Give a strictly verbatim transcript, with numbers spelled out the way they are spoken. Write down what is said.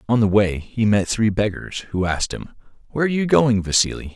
On the way, he met three beggars who asked him, "Where are you going, Vasily?"